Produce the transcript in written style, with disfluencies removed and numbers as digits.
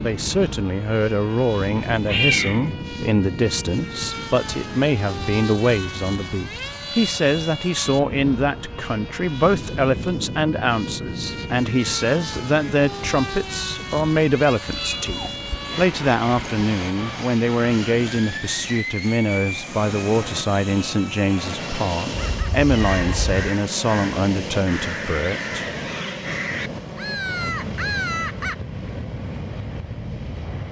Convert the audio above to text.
They certainly heard a roaring and a hissing in the distance, but it may have been the waves on the beach. He says that he saw in that country both elephants and ounces, and he says that their trumpets are made of elephants' teeth. Later that afternoon, when they were engaged in the pursuit of minnows by the waterside in St. James's Park, Emmeline said in a solemn undertone to Bert,